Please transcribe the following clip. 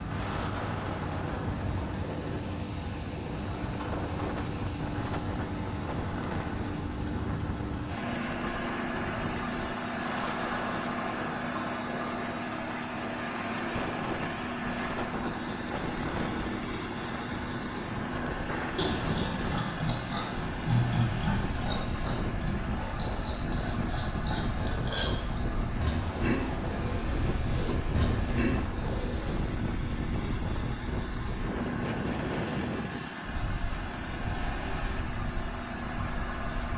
(no speech)